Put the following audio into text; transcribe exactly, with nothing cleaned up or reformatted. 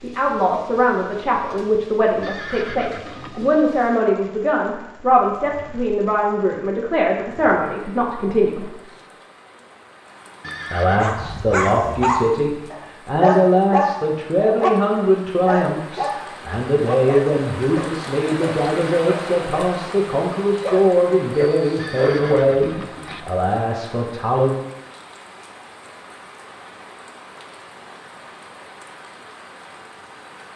The outlaws surrounded the chapel in which the wedding was to take place, and when the ceremony was begun, Robin stepped between the bride and groom and declared that the ceremony could not continue. Alas, the lofty city, and alas, the trebly hundred triumphs, and the day when Brutus made the dagger that passed the conqueror's sword in days fade away. Alas for talent.